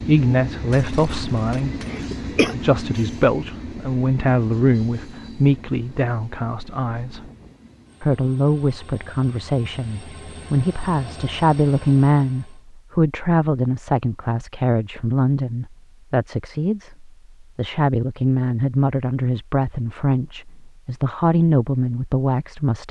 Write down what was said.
Ignat left off smiling, adjusted his belt, and went out of the room with meekly downcast eyes. Heard a low-whispered conversation when he passed a shabby-looking man who had travelled in a second-class carriage from London. "That succeeds?" the shabby-looking man had muttered under his breath in French, as the haughty nobleman with the waxed moustache